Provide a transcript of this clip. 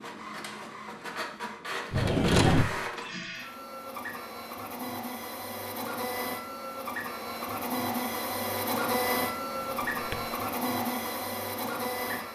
(no speech)